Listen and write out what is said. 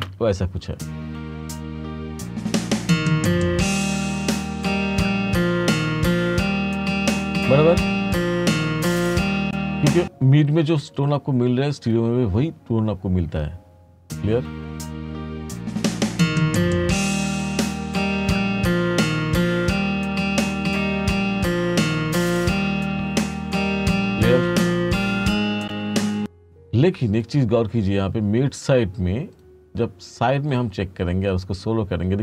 तो ऐसा कुछ है। बराबर, क्योंकि मिड में जो टोन आपको मिल रहा है स्टीरियो में वही टोन आपको मिलता है। क्लियर? क्लियर? लेकिन एक चीज गौर कीजिए, यहाँ पे मिड साइड में जब साइड में हम चेक करेंगे और उसको सोलो करेंगे,